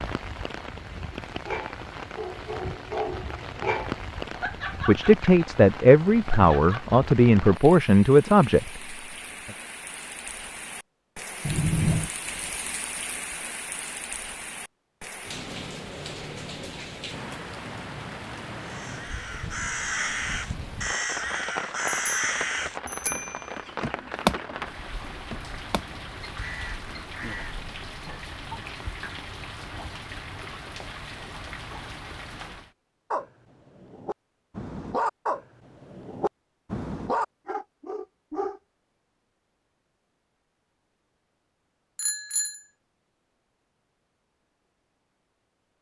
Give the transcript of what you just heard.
which dictates that every power ought to be in proportion to its object.